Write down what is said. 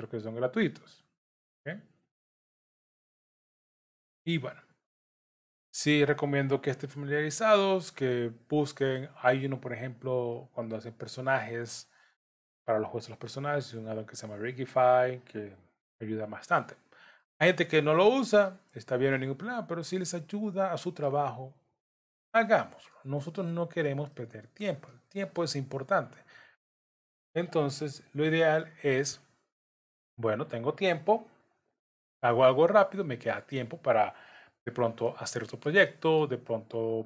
porque son gratuitos. ¿Okay? Y bueno, sí recomiendo que estén familiarizados, que busquen. Hay uno, por ejemplo, cuando hacen personajes, para los juegos de los personajes, un addon que se llama Rigify, que ayuda bastante. Hay gente que no lo usa, está bien, no hay ningún problema, pero si les ayuda a su trabajo, hagámoslo. Nosotros no queremos perder tiempo. El tiempo es importante. Entonces, lo ideal es, bueno, tengo tiempo, hago algo rápido, me queda tiempo para de pronto hacer otro proyecto, de pronto